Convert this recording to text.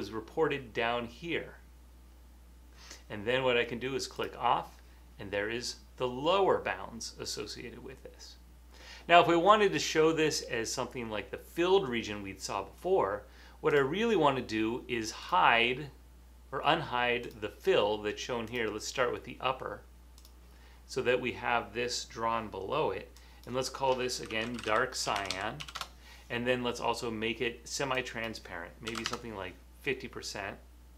is reported down here. And then what I can do is click off, and there is the lower bounds associated with this. Now, if we wanted to show this as something like the filled region we saw before, what I really want to do is hide or unhide the fill that's shown here. Let's start with the upper so that we have this drawn below it. And let's call this again dark cyan. And then let's also make it semi-transparent, maybe something like 50%.